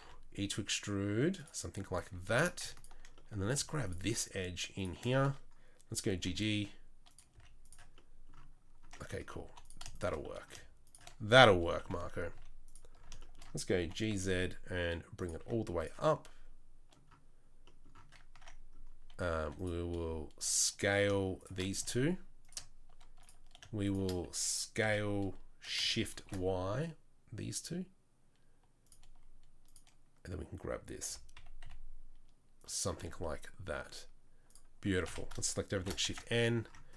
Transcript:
E to extrude, something like that. And then let's grab this edge in here. Let's go GG. Okay, cool. That'll work. That'll work, Marco. Let's go GZ and bring it all the way up. We will scale these two. We will scale Shift Y these two. And then we can grab this. Something like that. Beautiful. Let's select everything, Shift N.